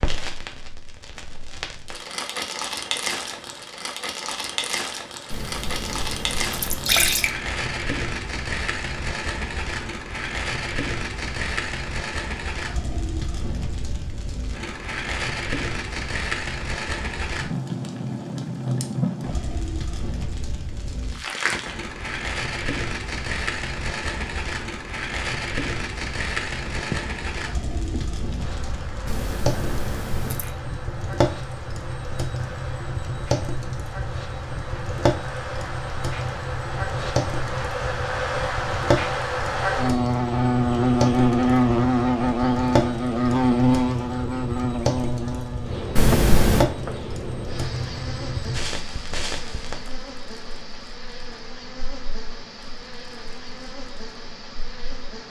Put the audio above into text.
(no speech)